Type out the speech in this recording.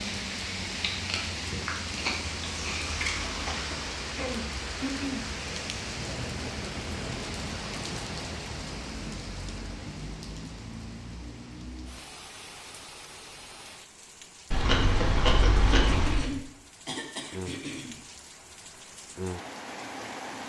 (no speech)